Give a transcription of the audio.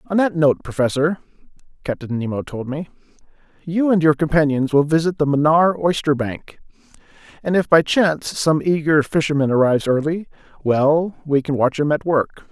On that note, Professor, Captain Nemo told me, you and your companions will visit the Manar Oyster Bank. And if by chance some eager fisherman arrives early, well, we can watch him at work.